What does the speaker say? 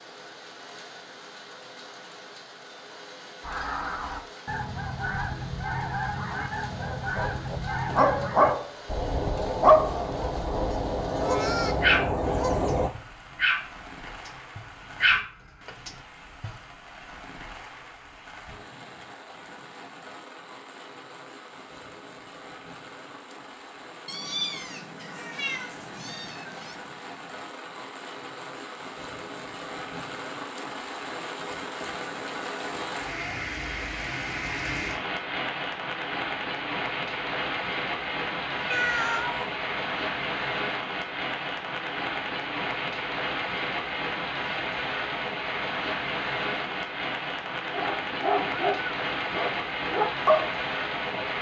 (no speech)